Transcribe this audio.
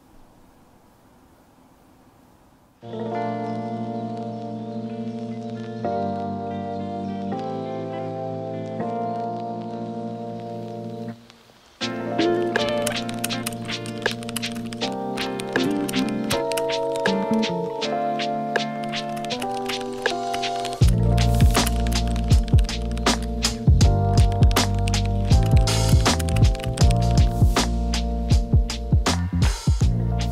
(no speech)